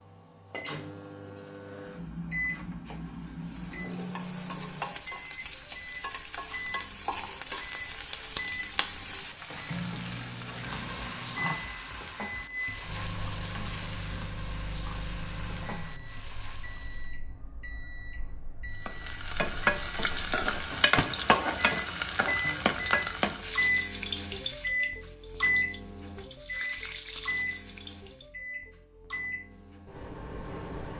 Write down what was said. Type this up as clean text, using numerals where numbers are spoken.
(no speech)